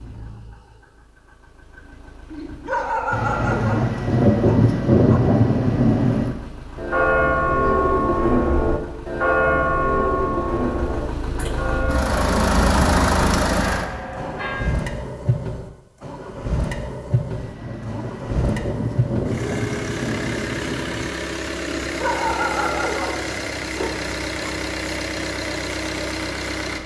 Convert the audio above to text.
(no speech)